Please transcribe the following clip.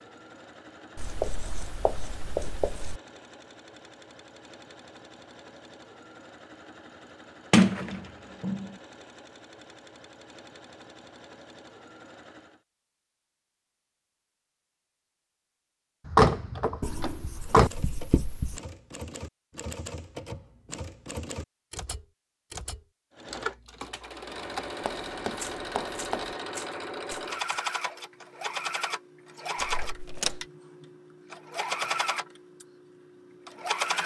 (no speech)